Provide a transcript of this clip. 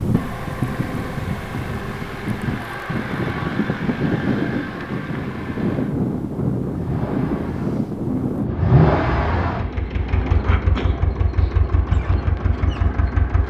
(no speech)